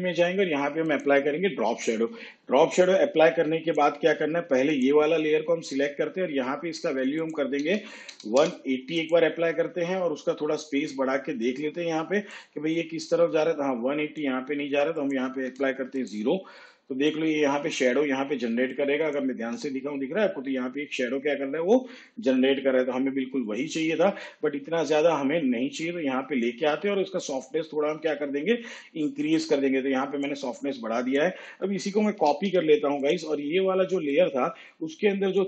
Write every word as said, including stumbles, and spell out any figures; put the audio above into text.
में जाएंगे और यहाँ पे हम अप्लाई करेंगे drop shadow. Drop shadow apply करने के बाद क्या करना है, पहले ये वाला लेयर को हम सिलेक्ट करते हैं और यहाँ पे इसका वैल्यू हम कर देंगे वन एटी। एक बार अप्लाई करते हैं और उसका थोड़ा स्पेस बढ़ा के देख लेते हैं यहाँ पे कि भाई ये किस तरफ जा रहा है। तो हाँ वन एटी यहाँ पे नहीं जा रहा, तो हम यहाँ पे अप्लाई करते हैं जीरो। तो देख लो ये यहाँ पे शेडो यहाँ पे जनरेट करेगा। अगर मैं ध्यान से दिखाऊं, दिख रहा है आपको, तो यहाँ पे एक शेडो क्या कर रहा है, वो जनरेट कर रहा है। तो हमें बिल्कुल वही चाहिए था, बट इतना ज्यादा हमें नहीं चाहिए, तो यहाँ पे लेके आते हैं और इसका सॉफ्टनेस थोड़ा हम क्या कर देंगे, इंक्रीज कर देंगे। तो यहाँ पे मैंने सॉफ्टनेस बढ़ा दिया है। अब इसी को मैं कॉपी कर लेता हूँ गाइस, और ये वाला जो लेयर था उसके अंदर जो